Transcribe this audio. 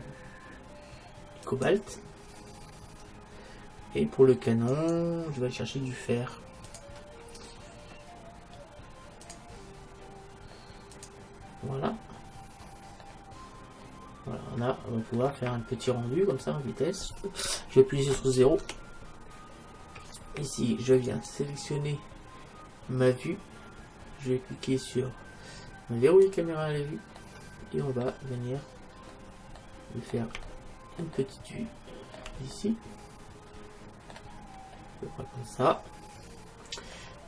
Cobalt. Et pour le canon, je vais aller chercher du fer. Voilà. Voilà, on va pouvoir faire un petit rendu comme ça en vitesse. Je vais appuyer sur 0. Ici, je viens sélectionner ma vue. Je vais cliquer sur verrouiller caméra à la vue. Et on va venir faire une petite vue ici. À peu près comme ça.